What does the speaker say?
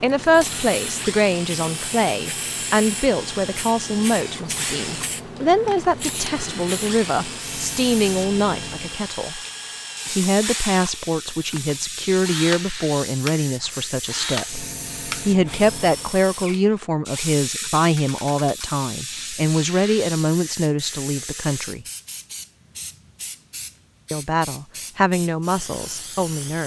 In the first place, the Grange is on clay, and built where the castle moat must have been. Then there's that detestable little river, steaming all night like a kettle. He had the passports which he had secured a year before in readiness for such a step. He had kept that clerical uniform of his by him all that time, and was ready at a moment's notice to leave the country. Battle, having no muscles, only nerves.